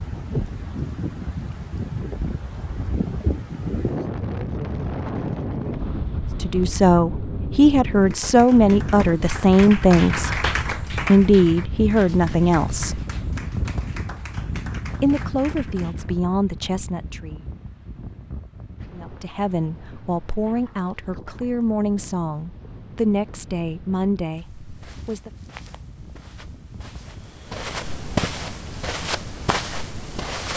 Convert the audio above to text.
To do so. He had heard so many utter the same things. Indeed, he heard nothing else. In the clover fields beyond the chestnut tree, looking up to heaven while pouring out her clear morning song, the next day, Monday, was the